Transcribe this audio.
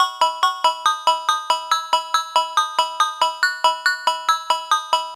(no speech)